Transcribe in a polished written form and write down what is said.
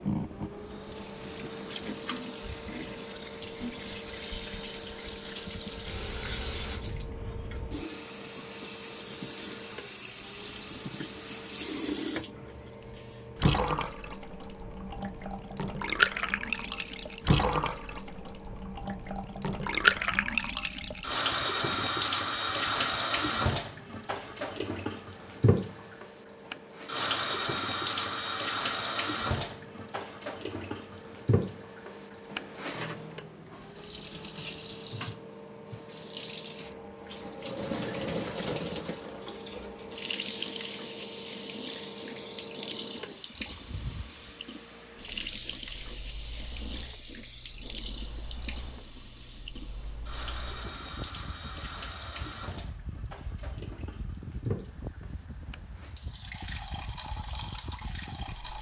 (no speech)